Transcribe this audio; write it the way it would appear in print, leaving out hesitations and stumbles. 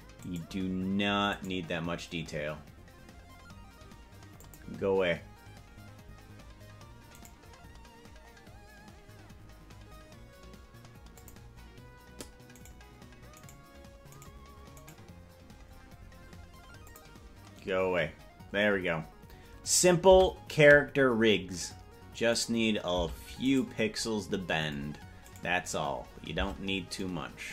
You do not need that much detail. Go away. Go away. There we go. Simple character rigs. Just need a few pixels to bend. That's all. You don't need too much.